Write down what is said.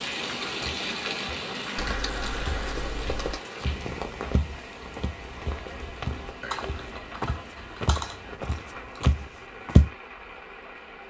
(no speech)